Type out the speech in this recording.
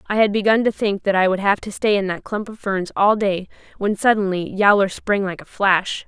I had begun to think that I would have to stay in that clump of ferns all day, when suddenly Yowler sprang like a flash.